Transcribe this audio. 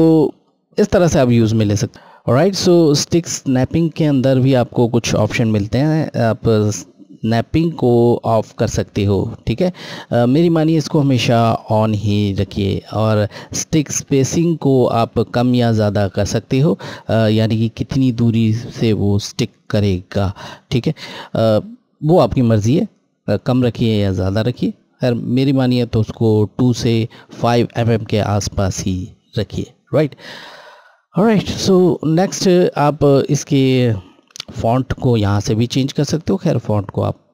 तो इस तरह से आप यूज़ में ले सकते हैं। ऑलराइट, सो स्टिक स्नैपिंग के अंदर भी आपको कुछ ऑप्शन मिलते हैं, आप स्नैपिंग को ऑफ़ कर सकते हो, ठीक है। मेरी मानिए इसको हमेशा ऑन ही रखिए। और स्टिक स्पेसिंग को आप कम या ज़्यादा कर सकते हो, यानी कि कितनी दूरी से वो स्टिक करेगा, ठीक है। वो आपकी मर्ज़ी है, कम रखिए या ज़्यादा रखिए। खैर मेरी मानिए तो उसको 2 से 5 mm के आसपास ही रखिए, राइट। ऑलराइट, सो नेक्स्ट आप इसके फ़ॉन्ट को यहाँ से भी चेंज कर सकते हो। खैर फ़ॉन्ट को आप